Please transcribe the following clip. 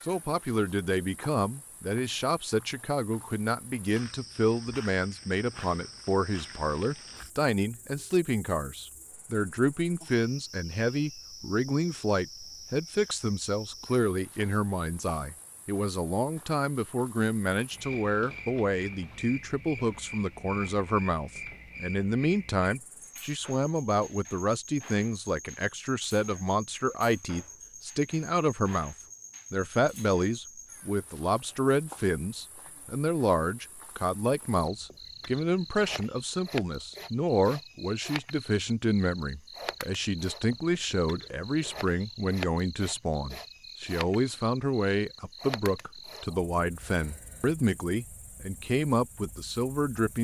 So popular did they become that his shops at Chicago could not begin to fill the demands made upon it for his parlor, dining, and sleeping cars. Their drooping fins and heavy, wriggling flight had fixed themselves clearly in her mind's eye. It was a long time before Grim managed to wear away the 2 triple hooks from the corners of her mouth, and in the meantime, she swam about with the rusty things like an extra set of monster eye teeth sticking out of her mouth, their fat bellies with lobster-red fins, and their large, cod-like mouths give an impression of simpleness. Nor was she deficient in memory, as she distinctly showed every spring when going to spawn. She always found her way up the brook to the wide fen, rhythmically, and came up with the silver dripping